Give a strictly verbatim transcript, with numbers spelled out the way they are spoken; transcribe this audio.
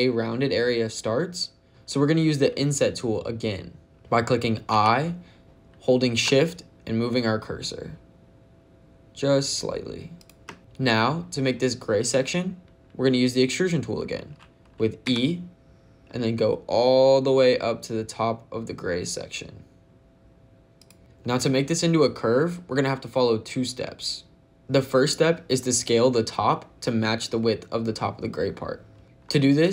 a rounded area starts. So we're going to use the inset tool again by clicking I, holding shift, and moving our cursor just slightly. Now, to make this gray section, we're going to use the extrusion tool again with E, and then go all the way up to the top of the gray section. Now to make this into a curve, we're going to have to follow two steps. The first step is to scale the top to match the width of the top of the gray part. To do this,